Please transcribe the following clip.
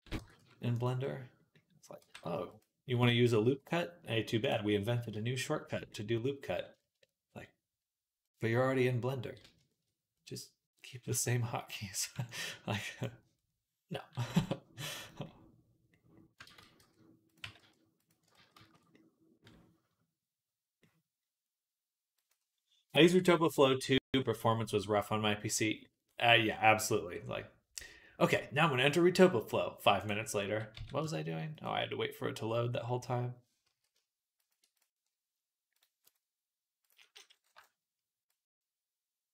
in Blender. It's like, oh, you want to use a loop cut? Hey, too bad. We invented a new shortcut to do loop cut. Like, but you're already in Blender. Just keep the same hotkeys. Like, no. I used RTOPOFLOW 2. Performance was rough on my PC. Yeah, absolutely. Like, okay, now I'm going to enter RTOPOFLOW. 5 minutes later. What was I doing? Oh, I had to wait for it to load that whole time.